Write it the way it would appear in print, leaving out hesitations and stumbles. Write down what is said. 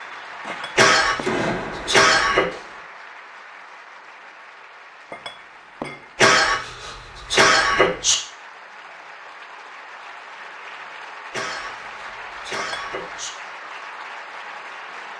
(no speech)